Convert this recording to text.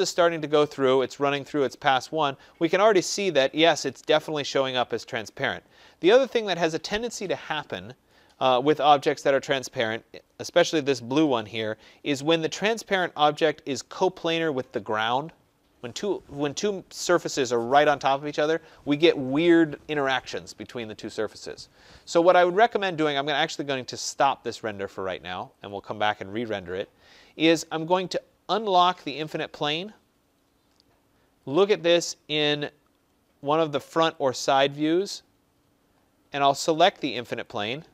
is starting to go through, it's running through its pass 1, we can already see that, yes, it's definitely showing up as transparent. The other thing that has a tendency to happen with objects that are transparent, especially this blue one here, is when the transparent object is coplanar with the ground. When two surfaces are right on top of each other, we get weird interactions between the two surfaces. So what I would recommend doing, I'm actually going to stop this render for right now, and we'll come back and re-render it, is I'm going to unlock the infinite plane, look at this in one of the front or side views, and I'll select the infinite plane.